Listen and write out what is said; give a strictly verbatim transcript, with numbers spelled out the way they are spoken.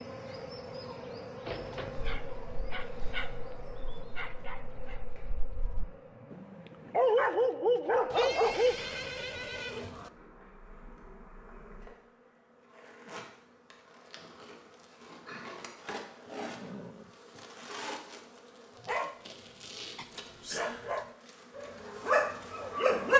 (no speech)